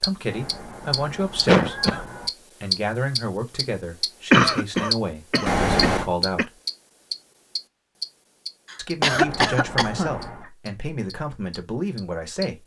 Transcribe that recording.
Come, Kitty, I want you upstairs. And gathering her work together, she was hastening away when Elizabeth called out. Give me leave to judge for myself, and pay me the compliment of believing what I say.